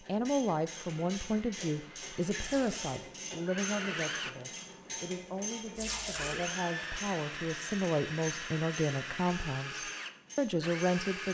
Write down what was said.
Animal life, from one point of view, is a parasite living on the vegetable. It is only the vegetable that has power to assimilate most inorganic compounds. Carriages are rented for